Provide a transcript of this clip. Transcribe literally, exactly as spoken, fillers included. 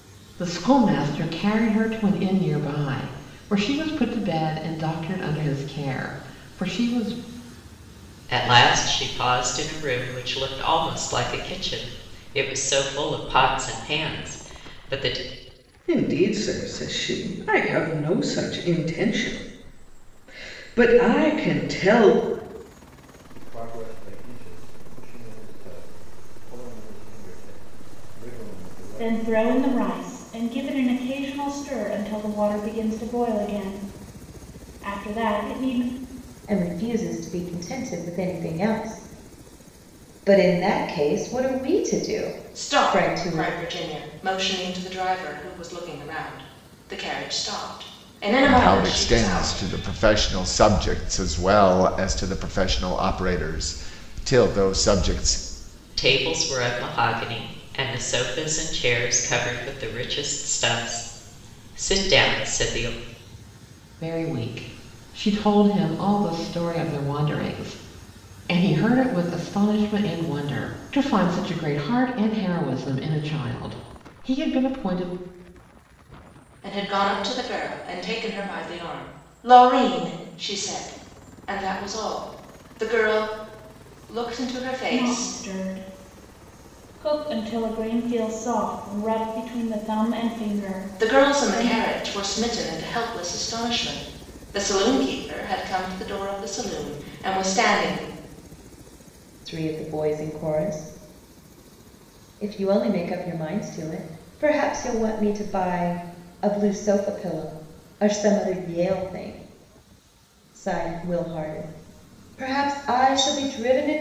The schoolmaster carried her to an inn nearby, where she was put to bed and doctored under his care, for she was... At last she paused in a room which looked almost like a kitchen. It was so full of pots and pans, but the... Indeed, sir, says she, I have no such intention. But I can tell... Then throw in the rice and give it an occasional stir until the water begins to boil again. After that, it needn't... And refuses to be contented with anything else. But in that case, what are we to do? Stop, cried Virginia, motioning to the driver who was looking around. The carriage stopped. And in a moment, how it extends to the professional subjects as well as to the professional operators, till those subjects... Tables were of mahogany, and the sofas and chairs covered with the richest stuffs. Sit down, said the old... Very weak. She told him all the story of their wanderings, and he heard it with astonishment and wonder, to find such a great heart and heroism in a child. He had been appointed... and had gone up to the girl and taken her by the arm. Laurine, she said, and that was all. The girl looked into her face. Not stirred. Cook until a grain feels soft and rubbed between the thumb and finger. The girls in the carriage were smitten into helpless astonishment. The saloon keeper had come to the door of the saloon and was standing. Three of the boys in chorus. If you only make up your minds to it, perhaps you'll want me to buy a blue sofa pillow or some other Yale thing. Sighed Will Hardin. Perhaps I shall be driven